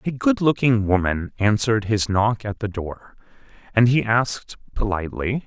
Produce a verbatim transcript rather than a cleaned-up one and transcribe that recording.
A good-looking woman answered his knock at the door, and he asked politely,